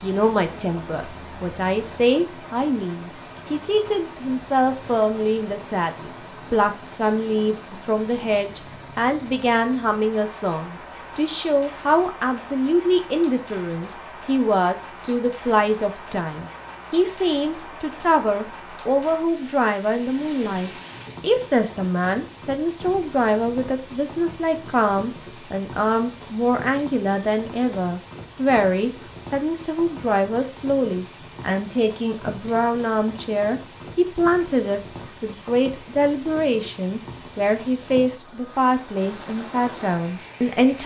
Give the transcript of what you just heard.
You know my temper. What I say, I mean. He seated himself firmly in the saddle, plucked some leaves from the hedge, and began humming a song to show how absolutely indifferent he was to the flight of time. He seemed to tower over Hoopdriver in the moonlight. "Is this the man?" said Mr. Hoopdriver with a businesslike calm and arms more angular than ever. "Very," said Mr. Hoopdriver slowly, and taking a brown armchair, he planted it with great deliberation where he faced the fireplace and sat down.